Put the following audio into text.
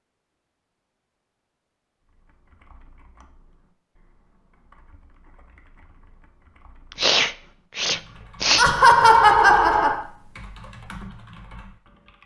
(no speech)